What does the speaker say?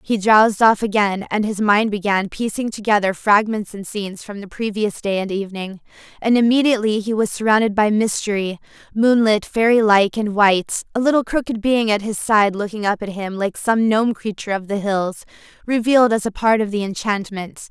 He drowsed off again, and his mind began piecing together fragments and scenes from the previous day and evening. And immediately he was surrounded by mystery, moonlit, fairy-like and white, a little crooked being at his side looking up at him like some gnome creature of the hills, revealed as a part of the enchantment.